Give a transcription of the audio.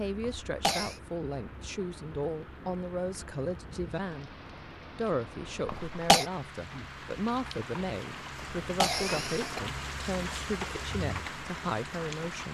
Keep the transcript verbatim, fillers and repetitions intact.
Tavia stretched out full-length, shoes and all, on the rose-coloured divan. Dorothy shook with merry laughter, but Martha, the maid, with the ruffled-up apron, turned to the kitchenette to hide her emotion.